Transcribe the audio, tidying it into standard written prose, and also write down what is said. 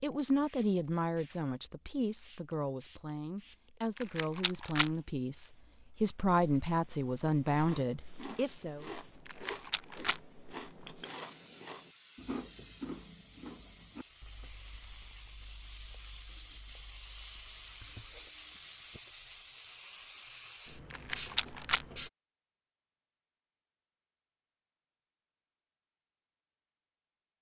It was not that he admired so much the piece the girl was playing as the girl who was playing the piece. His pride in Patsy was unbounded. If so,